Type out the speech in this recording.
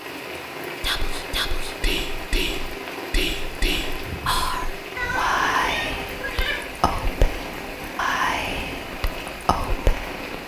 Wide open.